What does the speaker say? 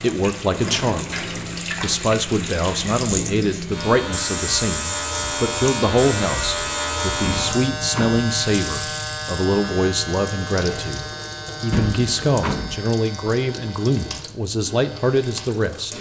It worked like a charm. The spicewood boughs not only added to the brightness of the scene, but filled the whole house with the sweet-smelling savor of a little boy's love and gratitude. Even Giscard, generally grave and gloomy, was as light-hearted as the rest.